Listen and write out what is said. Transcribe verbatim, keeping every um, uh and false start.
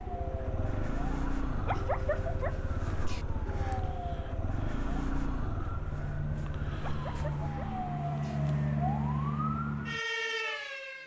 (no speech)